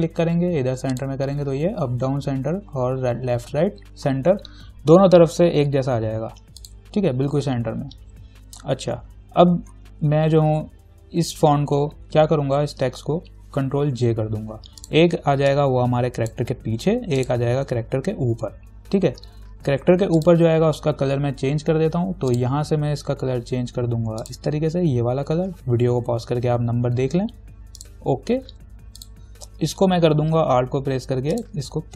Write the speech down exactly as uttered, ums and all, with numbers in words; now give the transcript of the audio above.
Click करेंगे, इधर centre में करेंगे तो ये अप डाउन सेंटर और लेफ्ट राइट सेंटर दोनों तरफ से एक जैसा आ जाएगा। ठीक है, बिल्कुल सेंटर में। अच्छा, अब मैं जो हूँ इस फॉन्ट को क्या करूँगा, इस टेक्स्ट को कंट्रोल जे कर दूंगा। एक आ जाएगा वो हमारे कैरेक्टर के पीछे, एक आ जाएगा कैरेक्टर के ऊपर। ठीक है, कैरेक्टर के ऊपर जो आएगा उसका कलर मैं चेंज कर देता हूँ। तो यहाँ से मैं इसका कलर चेंज कर दूंगा इस तरीके से, ये वाला कलर। वीडियो को पॉज करके आप नंबर देख लें। ओके, इसको मैं कर दूंगा आल्ट को प्रेस करके इसको